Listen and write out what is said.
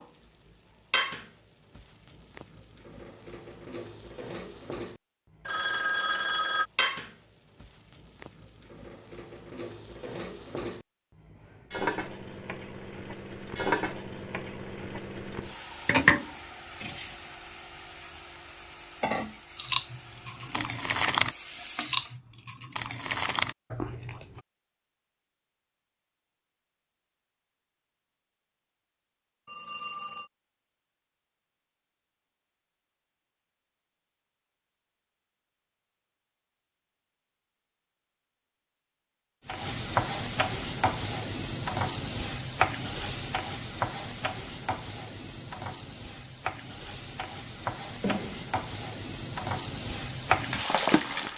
(no speech)